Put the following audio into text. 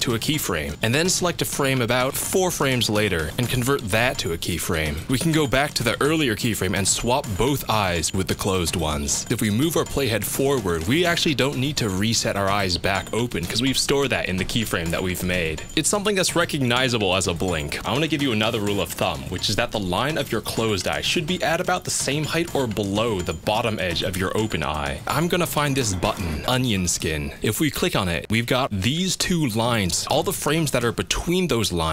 to a keyframe, and then select a frame about 4 frames later and convert that to a keyframe. We can go back to the earlier keyframe and swap both eyes with the closed ones. If we move our playhead forward, we actually don't need to reset our eyes back open because we've stored that in the keyframe that we've made. It's something that's recognizable as a blink. I want to give you another rule of thumb, which is that the line of your closed eye should be at about the same height or below the bottom edge of your open eye. I'm gonna find this button, onion skin. If we click on it, we've got these 2 lines. All the frames that are between those lines